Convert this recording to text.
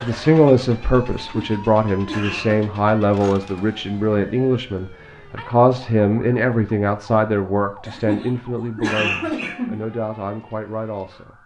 The singleness of purpose which had brought him to the same high level as the rich and brilliant Englishman had caused him in everything outside their work to stand infinitely below him, and no doubt I am quite right also.